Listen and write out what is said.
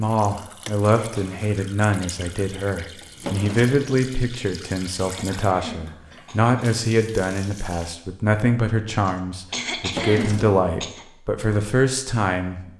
Maul, I loved and hated none as I did her, and he vividly pictured to himself Natasha, not as he had done in the past, with nothing but her charms, which gave him delight, but for the first time,